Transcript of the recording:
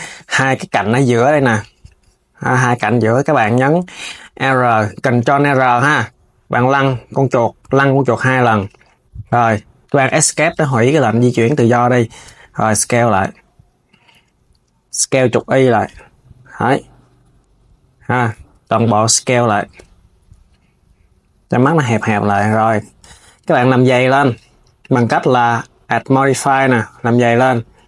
hai cái cạnh ở giữa đây nè, hai cạnh giữa các bạn nhấn R, Ctrl R ha, bạn lăn con chuột 2 lần, rồi các bạn escape để hủy cái lệnh di chuyển tự do đi, rồi scale lại, scale trục Y lại, đấy ha, toàn bộ scale lại cho mắt nó hẹp lại. Rồi các bạn làm dày lên bằng cách là Add Modify nè, làm dày lên